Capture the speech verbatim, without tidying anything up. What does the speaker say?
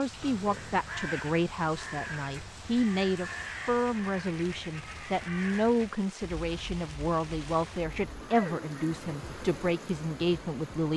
As he walked back to the great house that night, he made a firm resolution that no consideration of worldly welfare should ever induce him to break his engagement with Lily